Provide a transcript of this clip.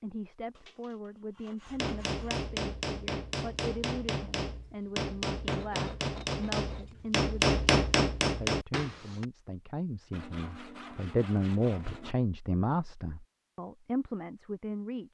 and he stepped forward with the intention of grasping the figure, but it eluded him, and with a mocking laugh, melted into the distance. They returned from whence they came, said he. They did no more but change their master. All implements within reach